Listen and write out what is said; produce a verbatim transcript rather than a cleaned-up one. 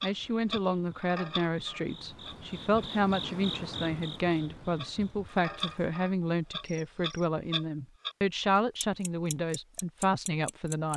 As she went along the crowded narrow streets, she felt how much of interest they had gained by the simple fact of her having learnt to care for a dweller in them. Heard Charlotte shutting the windows and fastening up for the night.